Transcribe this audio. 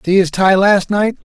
Thea tie last night?